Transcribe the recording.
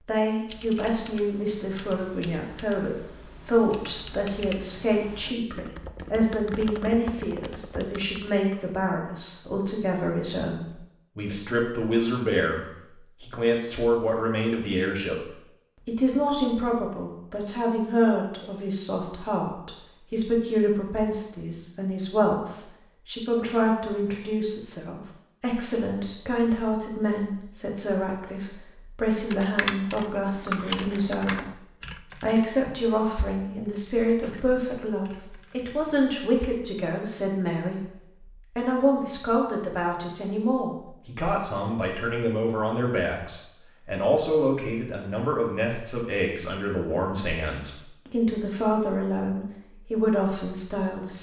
They, who best knew Mr. Ferrugino Colli, thought that he had escaped cheaply, as there had been many fears that he should make the Baroness altogether his own. "We've stripped the WHIZZER bare." He glanced towards what remained of the airship. It is not improbable that, having heard of his soft heart, his peculiar propensities, and his wealth, she contrived to introduce herself. "Excellent, kind hearted man," said Sir Ratcliffe, pressing the hand of Glastonbury in his own. "I accept your offering in the spirit of perfect love." "It wasn't wicked to go," said Mary, "and I won't be scolded about it any more." He caught some by turning them over on their backs, and also located a number of nests of eggs under the warm sands. Speaking to the father alone, he would often style the